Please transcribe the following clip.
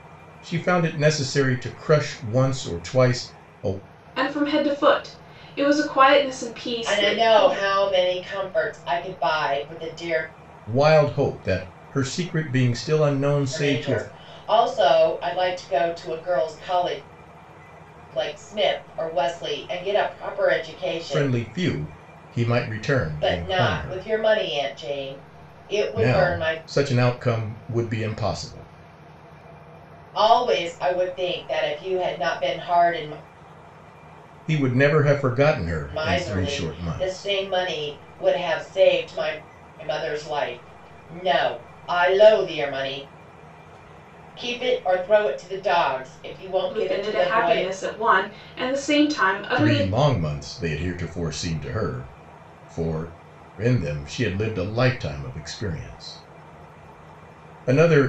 She found it necessary to crush once or twice. And from head to foot. It was a quietness and peace. And I know how many comforts I could buy for the dear wild hope that her secret being still unknown saved her. Also, I'd like to go to a girls' college like Smith or Wesley and get a proper education. Friendly few, he might return. But not with your money, Aunt Jane. It would burn my... Such an outcome would be impossible. Always I would think that if you had not been hard in... He would never have forgotten her in 3 short months. The same money would have saved my mother's life. No, I loathe your money. Keep it or throw it to the dogs if you won't give it to the happiness at one, and at the same time utterly... 3 long months they had heretofore seemed to her, for in them she had lived a lifetime of experience. Another